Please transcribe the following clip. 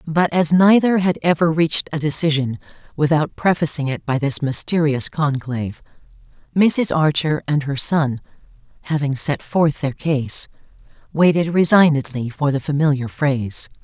But as neither had ever reached a decision without prefacing it by this mysterious conclave, Mrs. Archer and her son, having set forth their case, waited resignedly for the familiar phrase.